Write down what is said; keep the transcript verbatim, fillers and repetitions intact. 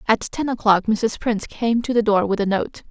At ten o'clock, Missus Prince came to the door with a note.